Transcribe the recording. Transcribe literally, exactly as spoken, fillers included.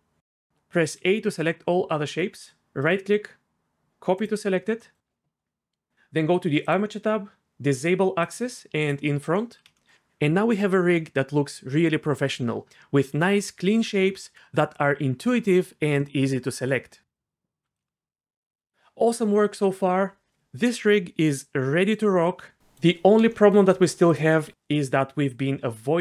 Press A to select all other shapes, right-click, copy to select it, then go to the Armature tab, disable Axis and In Front, and now we have a rig that looks really professional, with nice clean shapes that are intuitive and easy to select. Awesome work so far. This rig is ready to rock. The only problem that we still have is that we've been avoiding